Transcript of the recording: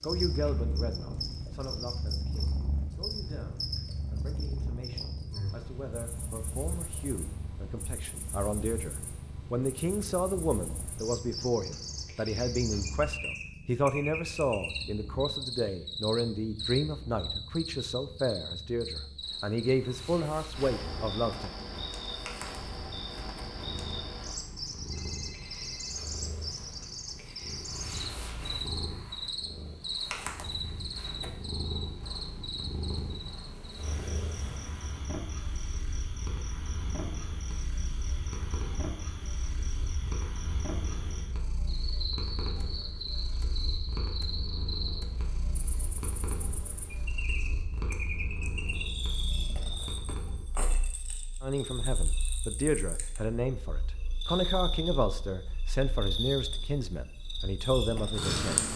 Go you Gelban Redmount, son of Lochlan's king, go you down and bring me information as to whether her former hue and complexion are on Deirdre. When the king saw the woman that was before him, that he had been in quest of, he thought he never saw in the course of the day, nor in the dream of night, a creature so fair as Deirdre, and he gave his full heart's weight of love to her. From heaven, but Deirdre had a name for it. Connachar, king of Ulster, sent for his nearest kinsmen, and he told them of his intent.